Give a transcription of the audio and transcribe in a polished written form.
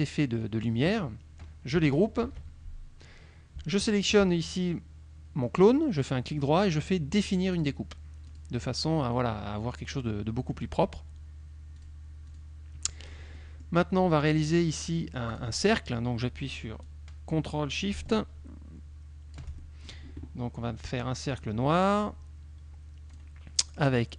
effets de lumière, je les groupe, je sélectionne ici mon clone, je fais un clic droit et je fais définir une découpe, de façon à, voilà, à avoir quelque chose de beaucoup plus propre. Maintenant on va réaliser ici un cercle, donc j'appuie sur CTRL-SHIFT, donc on va faire un cercle noir, avec